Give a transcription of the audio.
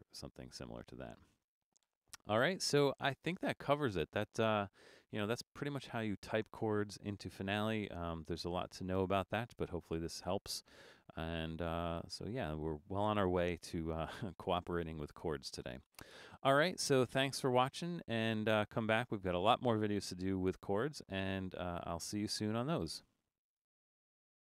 something similar to that. All right, so I think that covers it. That that's pretty much how you type chords into Finale. There's a lot to know about that, but hopefully this helps. And so yeah, we're well on our way to cooperating with chords today. All right, so thanks for watching, and come back. We've got a lot more videos to do with chords, and I'll see you soon on those.